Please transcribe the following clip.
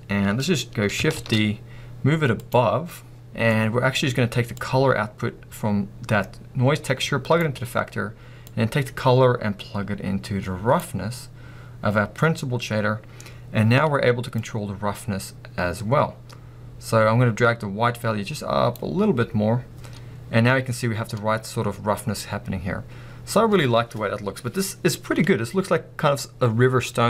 And let's just go Shift D, move it above, and we're actually just going to take the color output from that noise texture, plug it into the factor, and then take the color and plug it into the roughness of our principled shader. And now we're able to control the roughness as well. So I'm going to drag the white value just up a little bit more. And now you can see we have the right sort of roughness happening here. So I really like the way that looks, but this is pretty good. This looks like kind of a river stone